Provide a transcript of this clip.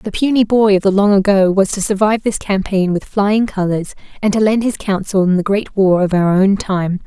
The puny boy of the long ago was to survive this campaign with flying colours and to lend his counsel in the great war of our own time.